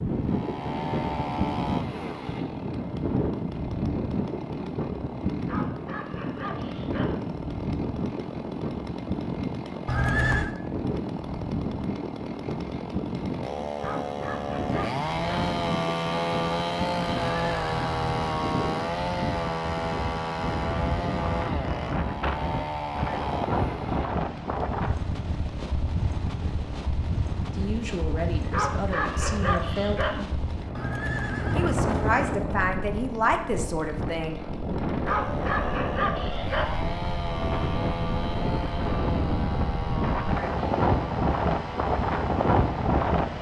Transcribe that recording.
Readiness uttered Seymour failed. He was surprised to find that he liked this sort of thing.